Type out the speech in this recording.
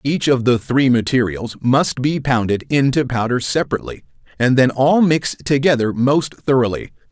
Each of the 3 materials must be pounded into powder separately, and then all mixed together most thoroughly.